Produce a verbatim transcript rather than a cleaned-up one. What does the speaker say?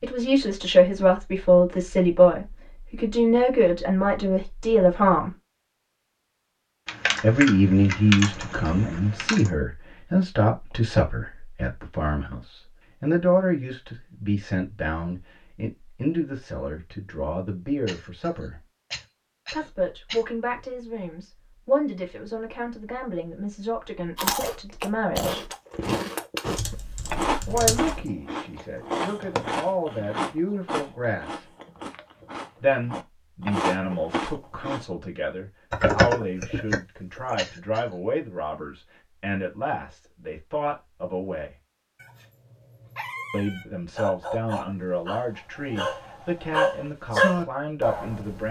It was useless to show his wrath before this silly boy, who could do no good and might do a deal of harm. Every evening he used to come and see her, and stop to supper at the farmhouse, and the daughter used to be sent down in, into the cellar to draw the beer for supper. Cuthbert, walking back to his rooms, wondered if it was on account of the gambling that Missus Octagon objected to the marriage. "Why, looky," she said, "look at all that beautiful grass." Then these animals took counsel together how they should contrive to drive away the robbers, and at last they thought of a way. Laid themselves down under a large tree. The cat and the cock climbed up into the branch